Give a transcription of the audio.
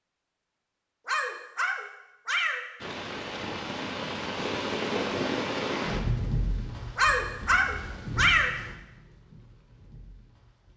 (no speech)